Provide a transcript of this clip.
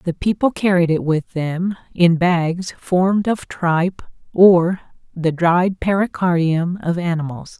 The people carried it with them in bags formed of tripe or the dried pericardium of animals.